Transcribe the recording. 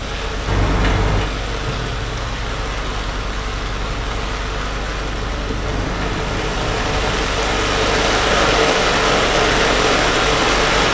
(no speech)